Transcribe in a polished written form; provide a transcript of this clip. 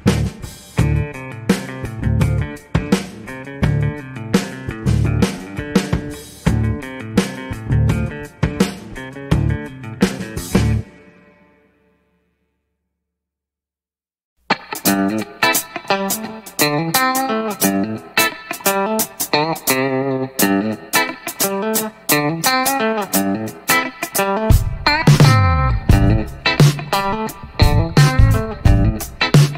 (no speech)